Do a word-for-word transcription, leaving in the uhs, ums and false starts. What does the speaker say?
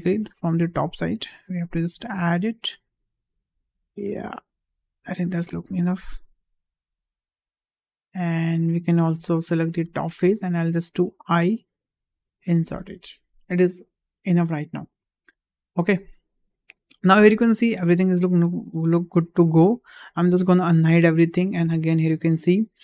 grid from the top side. We have to just add it. Yeah, I think that's looking enough. And we can also select the top face, and I'll just do I, insert it. It is enough right now. Okay, now here you can see everything is looking look good to go. I'm just gonna unhide everything, and again here you can see